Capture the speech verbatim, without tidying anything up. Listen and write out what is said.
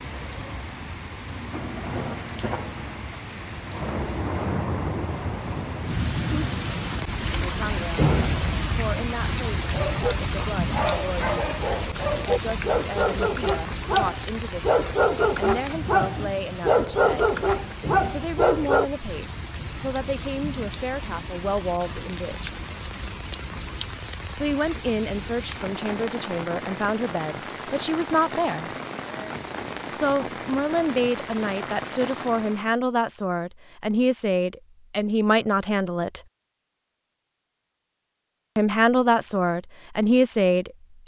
In that place, part of the blood of our Lord Jesus Christ, just as the Elohim walked into this land, and there himself lay in that rich bed. So they rode more than apace, till that they came to a fair castle well walled and ditched. So he went in and searched from chamber to chamber, and found her bed, but she was not there. So Merlin bade a knight that stood afore him handle that sword, and he essayed, and he might not handle it. him handle that sword, and he essayed,